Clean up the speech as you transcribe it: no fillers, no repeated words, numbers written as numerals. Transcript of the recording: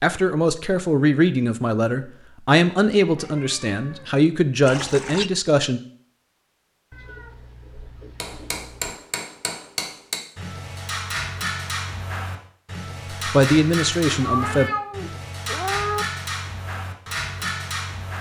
After a most careful rereading of my letter, I am unable to understand how you could judge that any discussion... by the administration on the